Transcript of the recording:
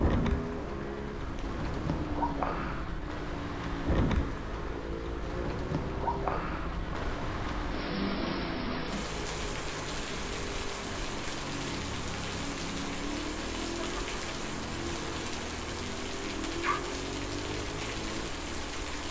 (no speech)